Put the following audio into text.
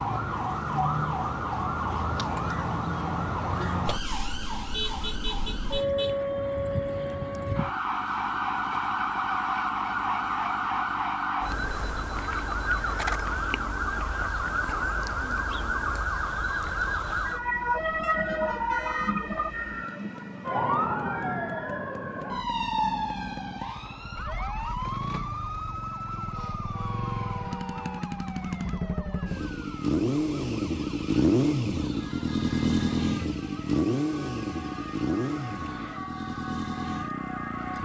(no speech)